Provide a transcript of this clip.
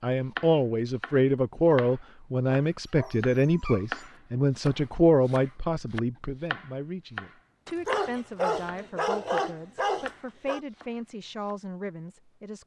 I am always afraid of a quarrel when I am expected at any place, and when such a quarrel might possibly prevent my reaching it. Too expensive a dye for bulky goods, but for faded fancy shawls and ribbons, it is